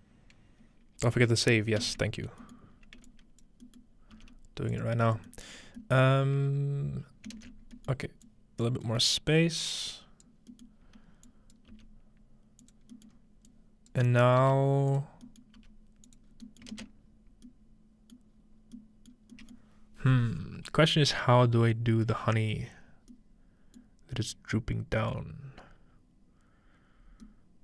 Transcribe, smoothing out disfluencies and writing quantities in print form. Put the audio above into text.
Don't forget to save. Yes, thank you. Doing it right now. Okay, a little bit more space. And now... The question is, how do I do the honey that is drooping down?